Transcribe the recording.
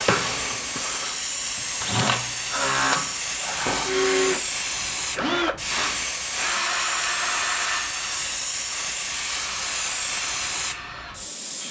(no speech)